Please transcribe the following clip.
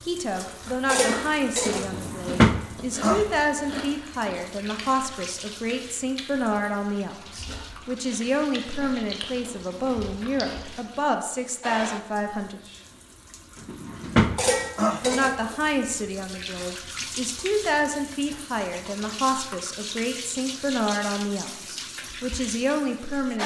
Quito, though not the highest city on the globe, is 2,000 feet higher than the hospice of Great St. Bernard on the Alps, which is the only permanent place of abode in Europe above 6,500. Though not the highest city on the globe, is 2,000 feet higher than the hospice of Great St. Bernard on the Alps, which is the only permanent